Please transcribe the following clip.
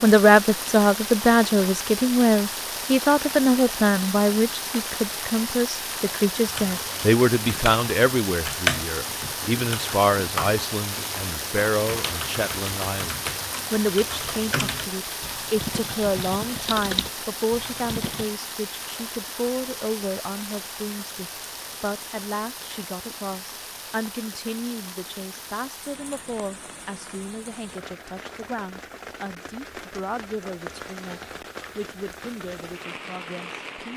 When the rabbit saw that the badger was getting well, he thought of another plan by which he could compass the creature's death. They were to be found everywhere through Europe, even as far as Iceland and the Faroe and Shetland Islands. When the witch came up to it took her a long time before she found a place which she could ford over on her broomstick, but at last she got across, and continued the chase faster than before. As soon as the handkerchief touched the ground, a deep, broad river would spring up, which would hinder the witch's progress.